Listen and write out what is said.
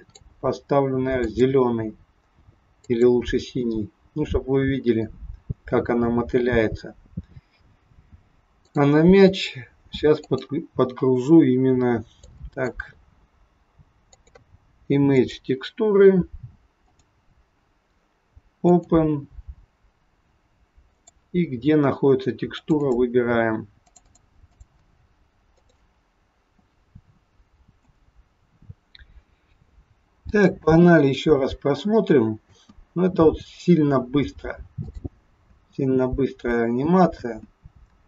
поставлю, наверное, зеленый или лучше синий. Ну, чтобы вы видели, как она мотыляется. А на мяч сейчас подгружу именно так. Image текстуры. Open. И где находится текстура, выбираем. Так, погнали, еще раз просмотрим. Но это вот сильно быстро. Сильно быстрая анимация.